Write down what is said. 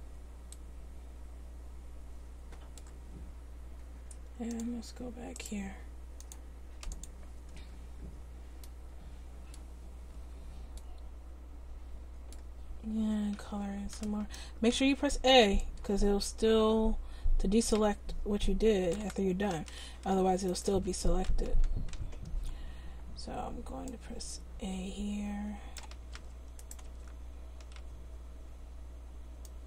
And let's go back here. Yeah, color in some more. Make sure you press A, because it'll still, to deselect what you did after you're done. Otherwise it'll still be selected. So I'm going to press A here.